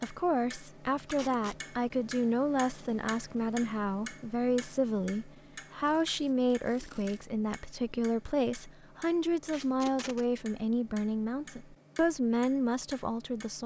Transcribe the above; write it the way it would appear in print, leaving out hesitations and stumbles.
Of course, after that, I could do no less than ask Madam How, very civilly, how she made earthquakes in that particular place, hundreds of miles away from any burning mountain. Because men must have altered the soil.